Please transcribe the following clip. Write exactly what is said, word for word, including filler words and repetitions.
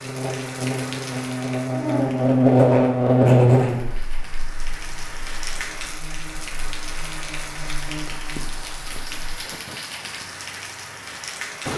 (no speech)